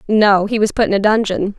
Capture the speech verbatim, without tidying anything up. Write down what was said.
No, he was put in a dungeon.